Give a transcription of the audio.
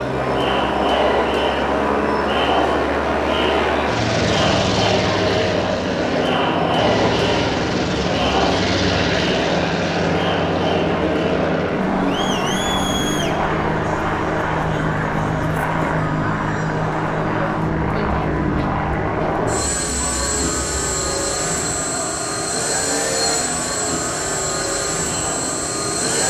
(no speech)